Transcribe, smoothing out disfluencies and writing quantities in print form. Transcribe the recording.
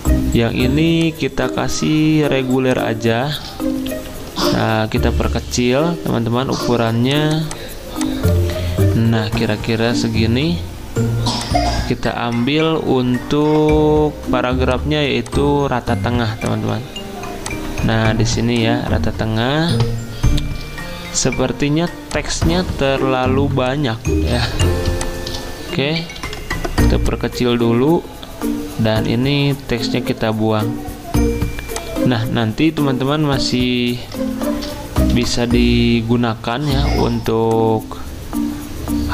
Yang ini kita kasih reguler aja. Nah, kita perkecil teman-teman ukurannya. Nah, kira-kira segini. Kita ambil untuk paragrafnya yaitu rata tengah, teman-teman. Nah, di sini ya, rata tengah. Sepertinya teksnya terlalu banyak ya. Oke, kita perkecil dulu. Dan ini teksnya kita buang. Nah, nanti teman-teman masih bisa digunakan ya untuk